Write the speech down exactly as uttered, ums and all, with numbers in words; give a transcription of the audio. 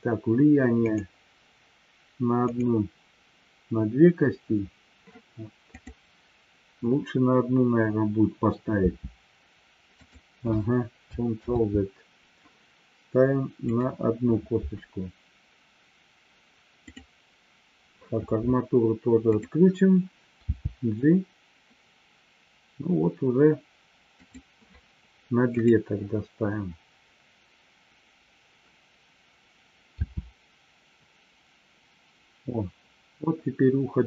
Так, влияние на одну, на две кости. Лучше на одну, наверное, будет поставить. Ага, контрол зет. Ставим на одну косточку. Так, арматуру тоже отключим. G. Ну вот уже на две тогда ставим. О, вот теперь ухо